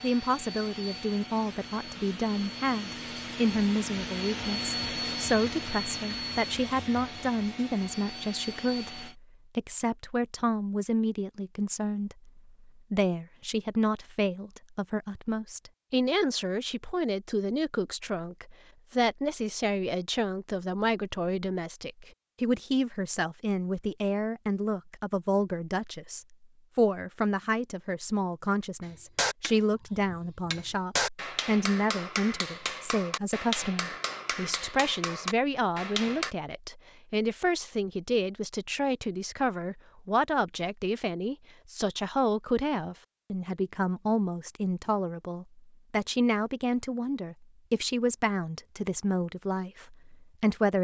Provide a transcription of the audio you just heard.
The impossibility of doing all that ought to be done had, in her miserable weakness, so depressed her that she had not done even as much as she could, except where Tom was immediately concerned. There she had not failed of her utmost. In answer she pointed to the new cook's trunk, that necessary adjunct of the migratory domestic. He would heave herself in with the air and look of a vulgar duchess, for from the height of her small consciousness she looked down upon the shop, and never entered it save as a customer. His expression was very odd when he looked at it, and the first thing he did was to try to discover what object, if any, such a hole could have, and had become almost intolerable, that she now began to wonder if she was bound to this mode of life, and whether